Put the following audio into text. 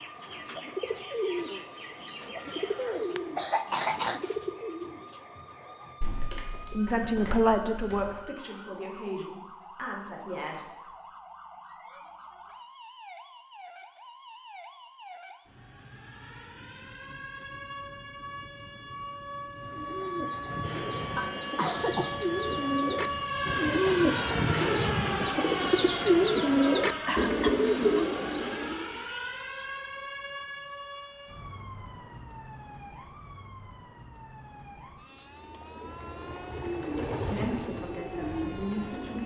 Inventing a polite little work of fiction for the occasion. And let me add,